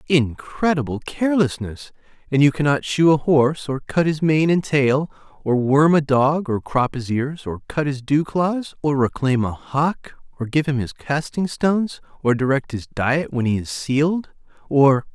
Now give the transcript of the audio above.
Incredible carelessness! And you cannot shoe a horse, or cut his mane and tail, or worm a dog, or crop his ears, or cut his dew claws, or reclaim a hawk, or give him his casting stones, or direct his diet when he is sealed, or